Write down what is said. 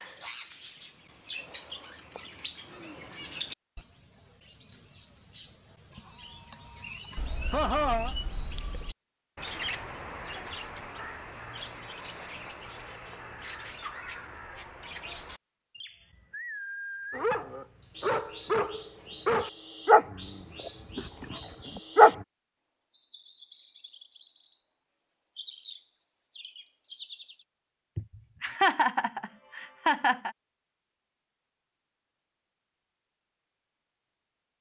(no speech)